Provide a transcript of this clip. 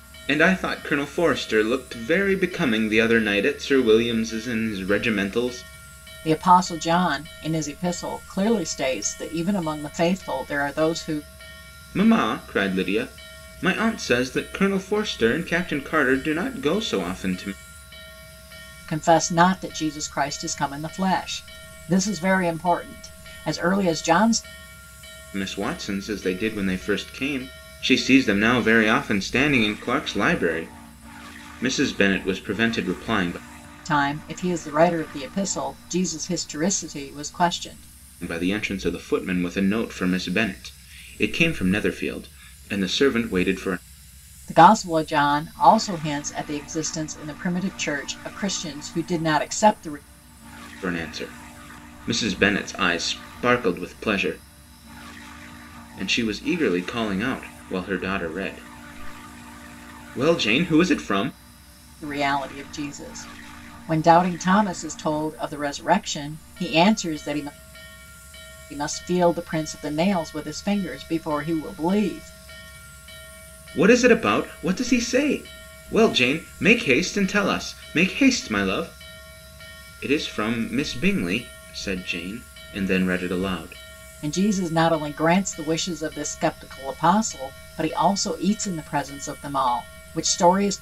And I thought Colonel Forrester looked very becoming the other night at Sir William's in his regimentals. The Apostle John, in his epistle, clearly states that even among the faithful there are those who... Mamma, cried Lydia, my aunt says that Colonel Forrester and Captain Carter do not go so often to... Confess not that Jesus Christ is come in the flesh. This is very important. As early as John's... Miss Watson says they did when they first came. She sees them now very often standing in Clark's library. Mrs. Bennet was prevented replying by... time, if he is the writer of the epistle, Jesus' historicity was questioned. By the entrance of the footman with a note for Miss Bennet. It came from Netherfield, and the servant waited for... The Gospel of John also hints at the existence in the primitive church of Christians who did not accept the... for an answer. Mrs. Bennet's eyes sparkled with pleasure, and she was eagerly calling out while her daughter read. Well, Jane, who is it from? The reality of Jesus. When doubting Thomas is told of the resurrection, he answers that he must feel the prints of the nails with his fingers before he will believe. What is it about? What does he say? Well, Jane, make haste and tell us. Make haste, my love. It is from Miss Bingley, said Jane, and then read it aloud. And Jesus not only grants the wishes of this skeptical apostle, but he also eats in the presence of them all, which story is